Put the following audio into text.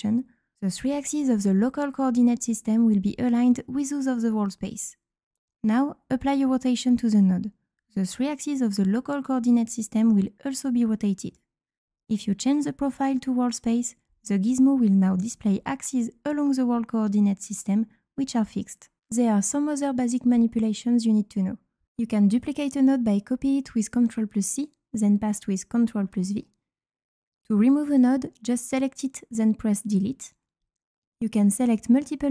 direction, the 3 axes of the local coordinate system will be aligned with those of the whole space. Now, apply a rotation to the node. The 3 axes of the local coordinate system will also be rotated. If you change the profile to whole space, the gizmo will now display axes along the whole coordinate system, which are fixed. There are some other basic manipulations you need to know. You can duplicate a node by copy it with Ctrl+C, then paste with Ctrl+V. To remove a node, just select it, then press Delete. You can select multiple